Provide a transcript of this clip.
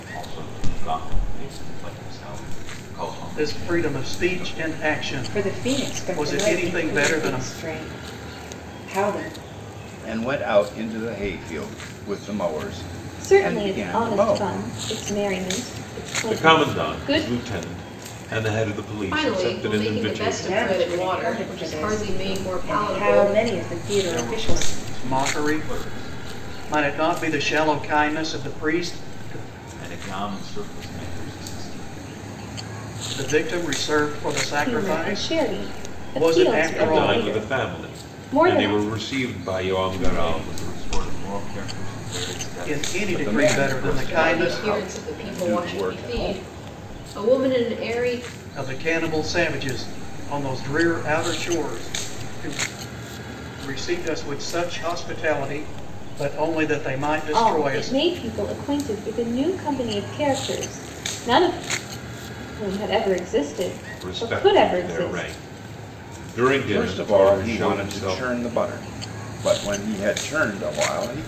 Also, got incidents like this, how this freedom of speech and action. For the Phoenix, was it anything better than a strain? How then? And went out into the hayfield with the mowers. Certainly it's honest fun, it's merriment, it's pleasure. The commandant, the lieutenant, and the head of the police accepted an invitation. Finally, we're making the best of bread and water, which is hardly made more palatable. How many of the theater officials? Mockery. Might it not be the shallow kindness of the priest? And a common surface maker's the victim reserved for the sacrifice? Was it after all? Dined with the family, and they were received by Joam Garral with the report of moral characters. In any degree better than the kindness of the people watching me feed. A woman in an airy of the cannibal savages on those drear outer shores who received us with such hospitality, but only that they might destroy us. It made people acquainted with a new company of characters, none of whom had ever existed, or could ever exist. During dinner, first of all, he wanted to churn the butter. But when he had churned a while, he